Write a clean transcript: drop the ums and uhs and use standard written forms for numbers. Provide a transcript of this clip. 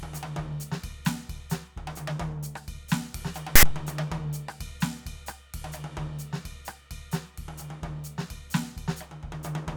(no speech)